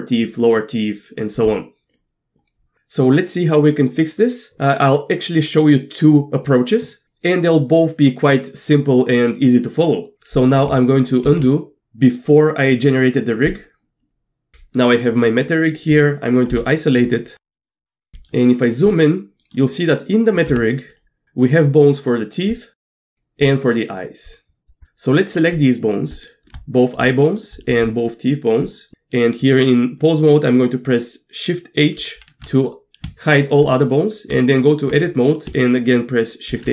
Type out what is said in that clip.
teeth, lower teeth, and so on. So let's see how we can fix this. I'll actually show you two approaches, and they'll both be quite simple and easy to follow. So now I'm going to undo before I generated the rig. Now I have my meta rig here. I'm going to isolate it. And if I zoom in, you'll see that in the meta rig, we have bones for the teeth and for the eyes. So let's select these bones, both eye bones and both teeth bones. And here in pose mode, I'm going to press Shift H to hide all other bones, and then go to edit mode and again press Shift